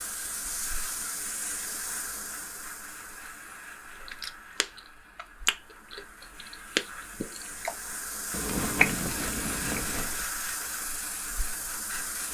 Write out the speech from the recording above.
(no speech)